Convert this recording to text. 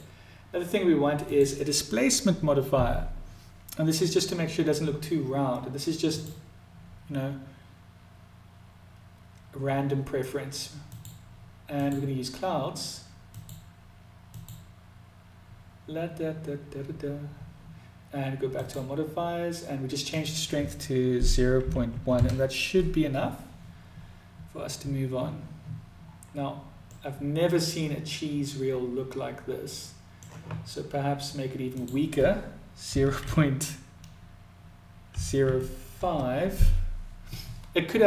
Another thing we want is a displacement modifier. And this is just to make sure it doesn't look too round. And this is just, you know, a random preference. And we're going to use clouds. And go back to our modifiers, and we just change the strength to 0.1, and that should be enough for us to move on. Now, I've never seen a cheese reel look like this, so perhaps make it even weaker, 0.05. It could have